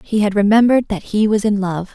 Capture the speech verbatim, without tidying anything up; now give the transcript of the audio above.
He had remembered that he was in love.